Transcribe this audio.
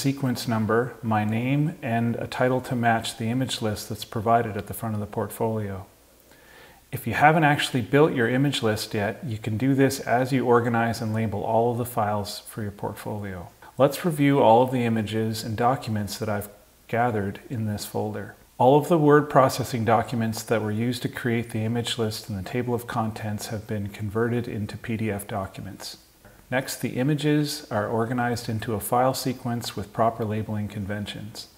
sequence number, my name, and a title to match the image list that's provided at the front of the portfolio. If you haven't actually built your image list yet, you can do this as you organize and label all of the files for your portfolio. Let's review all of the images and documents that I've gathered in this folder. All of the word processing documents that were used to create the image list and the table of contents have been converted into PDF documents. Next, the images are organized into a file sequence with proper labeling conventions.